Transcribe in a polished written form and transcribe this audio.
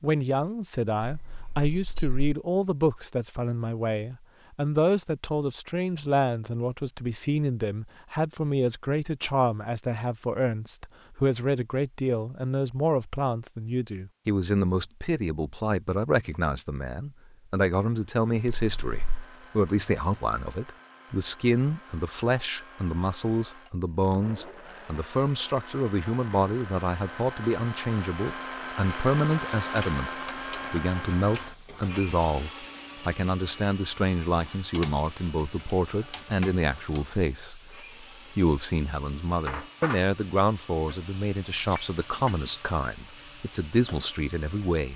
"When young," said I used to read all the books that fell in my way, and those that told of strange lands and what was to be seen in them had for me as great a charm as they have for Ernst, who has read a great deal and knows more of plants than you do." He was in the most pitiable plight, but I recognized the man, and I got him to tell me his history, or at least the outline of it. The skin and the flesh and the muscles and the bones and the firm structure of the human body that I had thought to be unchangeable and permanent as adamant began to melt and dissolve. I can understand the strange likeness you remarked in both the portrait and in the actual face. You have seen Helen's mother. And there the ground floors have been made into shops of the commonest kind. It's a dismal street in every way.